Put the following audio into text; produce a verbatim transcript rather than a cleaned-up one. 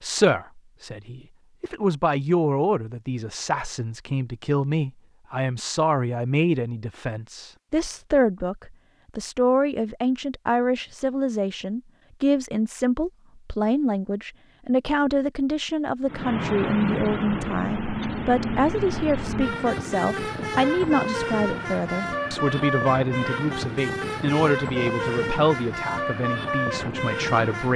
"Sir," said he, "if it was by your order that these assassins came to kill me, I am sorry I made any defence." This third book, The Story of Ancient Irish Civilization, gives in simple, plain language an account of the condition of the country in the olden time. But as it is here to speak for itself, I need not describe it further. Were to be divided into groups of eight, in order to be able to repel the attack of any beast which might try to break